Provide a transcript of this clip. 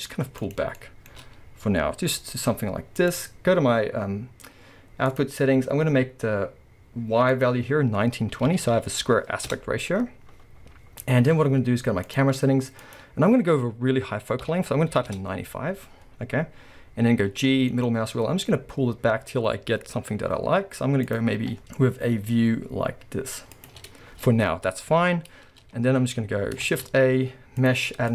just kind of pull back for now, just to something like this. Go to my output settings. I'm going to make the Y value here 1920, so I have a square aspect ratio. And then what I'm going to do is go to my camera settings, and I'm going to go over really high focal length. So I'm going to type in 95, okay? And then go G, middle mouse wheel. I'm just going to pull it back till I get something that I like. So I'm going to go maybe with a view like this. For now, that's fine. And then I'm just going to go Shift A, mesh, add